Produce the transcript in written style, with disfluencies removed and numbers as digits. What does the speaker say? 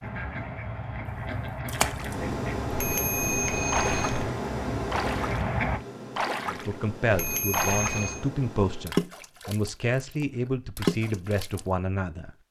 Were compelled to advance in a stooping posture and were scarcely able to proceed abreast of one another.